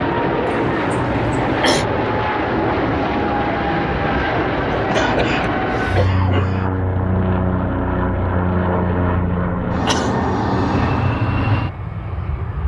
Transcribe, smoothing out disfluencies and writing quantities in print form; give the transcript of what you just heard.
(no speech)